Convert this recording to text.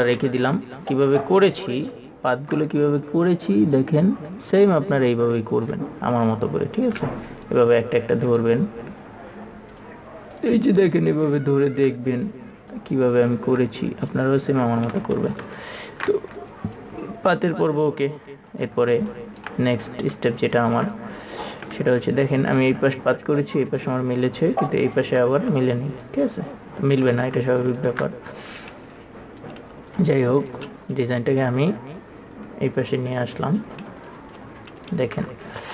রেখে দিলাম। কিভাবে করেছি পাতগুলো কিভাবে করেছি দেখেন, সেম আপনারা এইভাবেই করবেন আমার মতো করে, ঠিক আছে? এভাবে একটা একটা ধরবেন, এই যে দেখেন এভাবে ধরে দেখবেন কিভাবে আমি করেছি, আপনারাও সেম আমার মতো করবেন। তো পাতের পর্ব ওকে। এরপরে নেক্সট স্টেপ যেটা আমার, সেটা হচ্ছে দেখেন আমি এই পাশ পাত করেছি, এই পাশে আমার মিলেছে, কিন্তু এই পাশে আবার মিলেনি, ঠিক আছে? মিলবে না, এটা স্বাভাবিক ব্যাপার। যাই হোক, ডিজাইনটাকে আমি এই পাশে নিয়ে আসলাম, দেখেন